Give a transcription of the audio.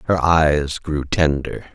Her eyes grew tender.